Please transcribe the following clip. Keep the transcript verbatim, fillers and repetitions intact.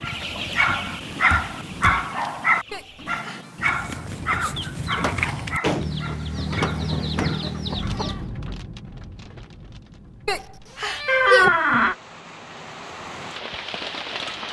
(no speech)